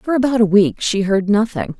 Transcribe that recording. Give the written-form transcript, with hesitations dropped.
For about a week, she heard nothing.